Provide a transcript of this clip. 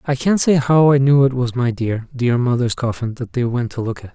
I can't say how I knew it was my dear mother's coffin that they went to look at.